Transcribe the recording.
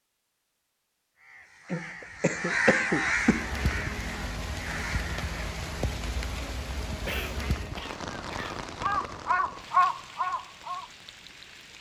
(no speech)